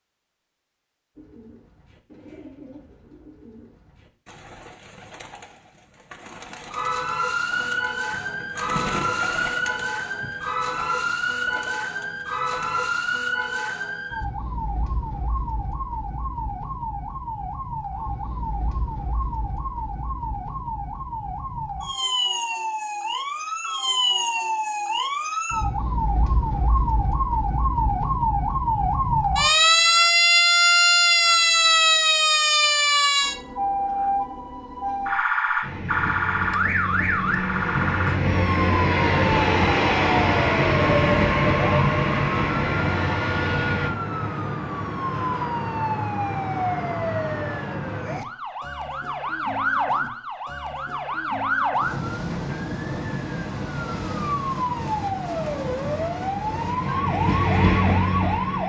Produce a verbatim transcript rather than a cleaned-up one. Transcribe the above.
(no speech)